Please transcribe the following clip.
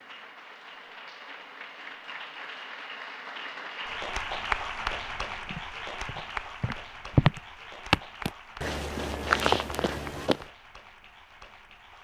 (no speech)